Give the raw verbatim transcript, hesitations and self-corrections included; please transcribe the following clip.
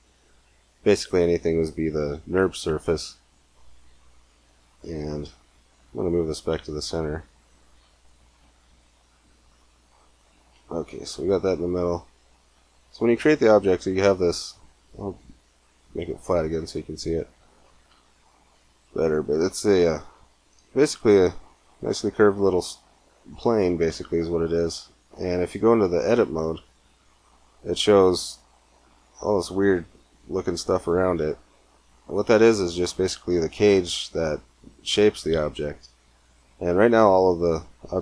basically anything would be the N U R B surface. And I'm going to move this back to the center. Okay, so we got that in the middle. So when you create the object, so you have this, I'll make it flat again so you can see it better, but it's a uh, basically a nicely curved little plane, basically is what it is. And if you go into the edit mode, it shows all this weird looking stuff around it. And what that is is just basically the cage that shapes the object. And right now all of the